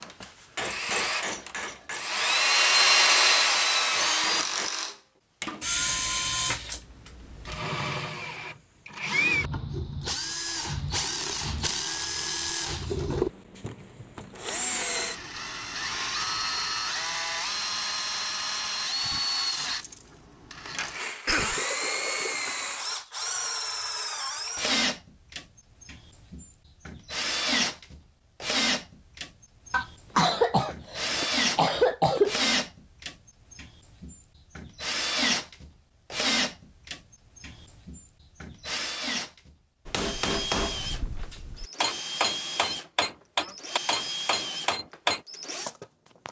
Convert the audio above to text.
(no speech)